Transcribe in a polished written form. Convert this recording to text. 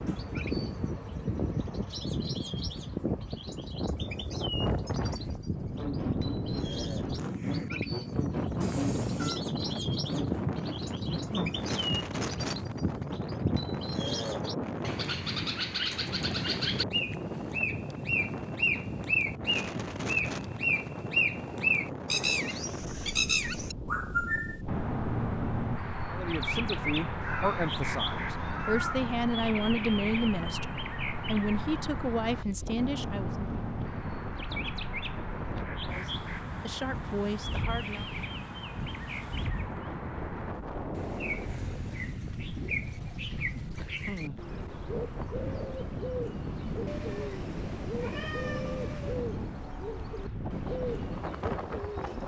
Of sympathy are emphasized. First they had that I wanted to marry the minister, and when he took a wife in Standish, I was the sharp voice, the hard laugh.